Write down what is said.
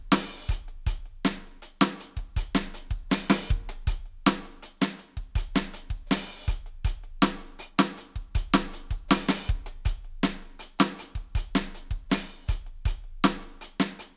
(no speech)